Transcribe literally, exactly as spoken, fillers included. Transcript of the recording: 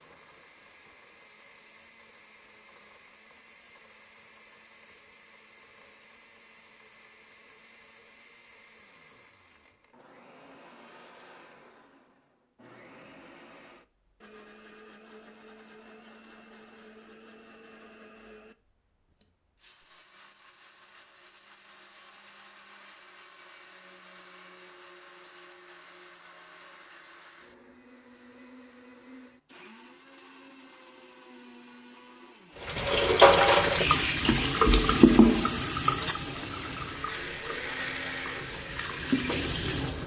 (no speech)